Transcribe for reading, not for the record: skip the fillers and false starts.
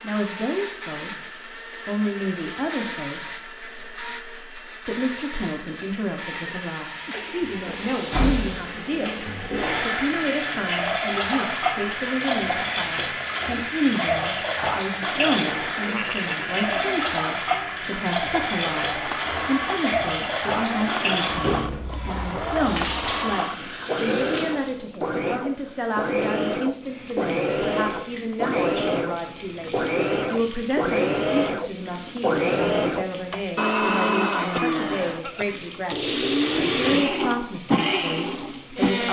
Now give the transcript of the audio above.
Now if those folks only knew the other folks. But Mr. Pendleton interrupted with a laugh. You do not know whom you have to deal with. The generator sign and the youth gracefully removed the fire, and in there I was thrown in the king like Pinto, the Pacific and Pendleton the Unconstitutional, and was thrown like delivered a letter to him, wanting to sell out without an instant's delay. Perhaps even now I shall arrive too late. You will present my excuses to the Marquise and Mademoiselle Renee, whom I leave on such a day with great regret. Promptness, please.